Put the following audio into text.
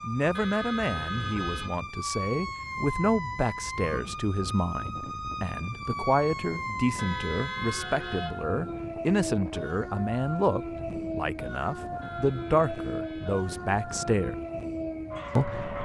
Never met a man, he was wont to say, with no backstairs to his mind, and the quieter, decenter, respectabler, innocenter a man looked, like enough, the darker those backstairs.